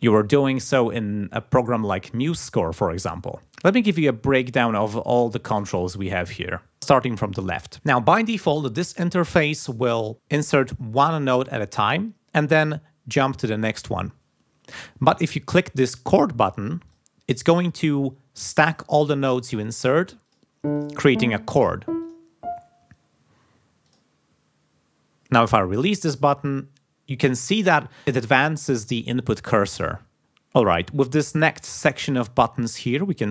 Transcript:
you are doing so in a program like MuseScore, for example. Let me give you a breakdown of all the controls we have here, starting from the left. Now, by default, this interface will insert one node at a time and then jump to the next one. But if you click this chord button, it's going to stack all the nodes you insert, creating a chord. Now, if I release this button, you can see that it advances the input cursor. All right, with this next section of buttons here, we can